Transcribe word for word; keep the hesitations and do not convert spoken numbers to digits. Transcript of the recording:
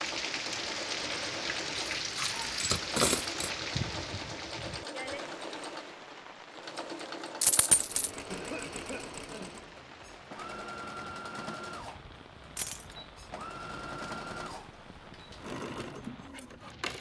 (no speech)